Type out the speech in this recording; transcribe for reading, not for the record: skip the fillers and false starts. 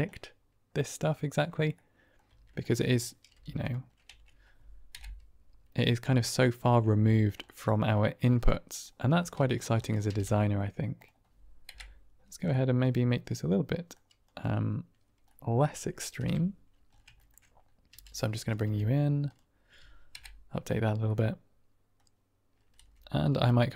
picked this stuff exactly, because it is, you know, it is kind of so far removed from our inputs, and that's quite exciting as a designer, I think. Let's go ahead and maybe make this a little bit less extreme. So I'm just going to bring you in, update that a little bit, and I might